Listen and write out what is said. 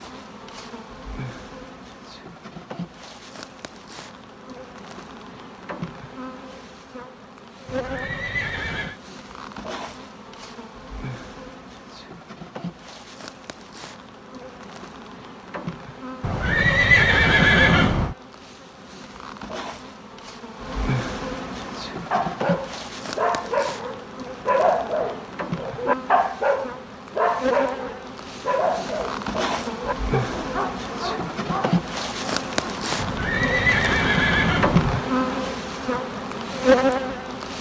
(no speech)